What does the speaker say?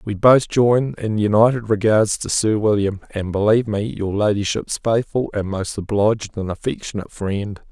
We both join in united regards to Sir William, and believe me, your ladyship's faithful and most obliged and affectionate friend,